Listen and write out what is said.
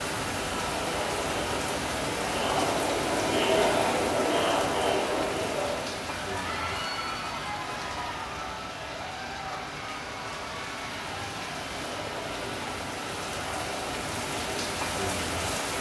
(no speech)